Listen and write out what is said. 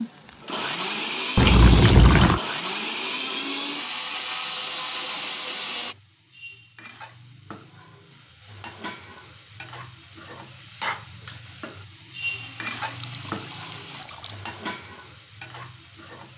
(no speech)